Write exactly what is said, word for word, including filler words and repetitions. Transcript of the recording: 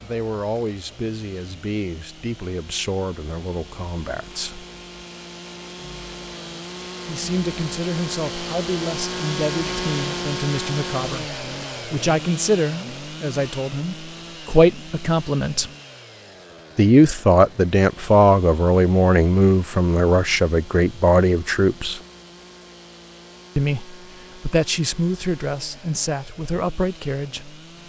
They were always busy as bees, deeply absorbed in their little combats. He seemed to consider himself hardly less indebted to me than to Mister Micawber, which I consider, as I told him, quite a compliment. The youth thought the damp fog of early morning moved from the rush of a great body of troops. To me, but that she smoothed her dress and sat with her upright carriage,